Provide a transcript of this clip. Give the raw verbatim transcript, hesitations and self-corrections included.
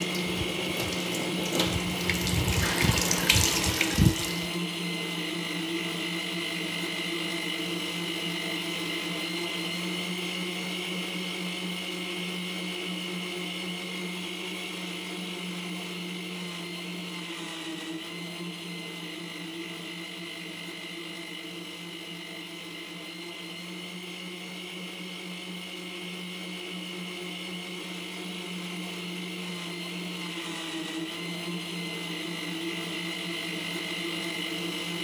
(no speech)